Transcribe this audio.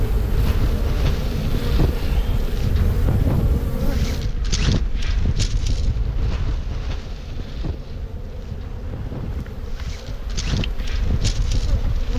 (no speech)